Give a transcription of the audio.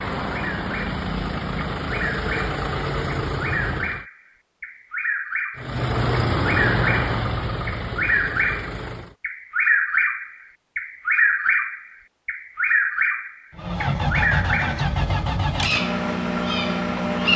(no speech)